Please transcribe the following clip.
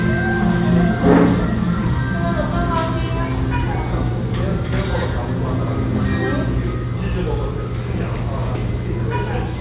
(no speech)